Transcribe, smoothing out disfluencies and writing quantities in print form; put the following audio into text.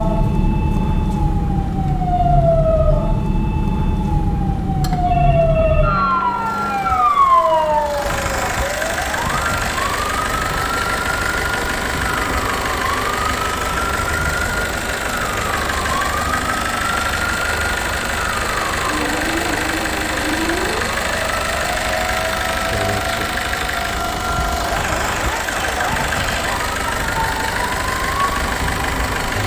(no speech)